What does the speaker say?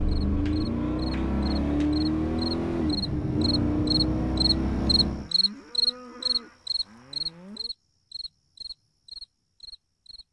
(no speech)